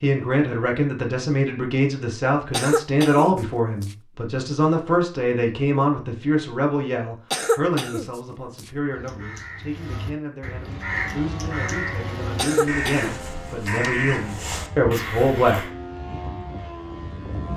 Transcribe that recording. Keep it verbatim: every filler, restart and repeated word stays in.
He and Grant had reckoned that the decimated brigades of the South could not stand at all before him, but just as on the first day, they came on with the fierce rebel yell, hurling themselves upon superior numbers, taking the cannon of their enemies, losing them and retaking them and losing them again, but never yielding. Air was coal black.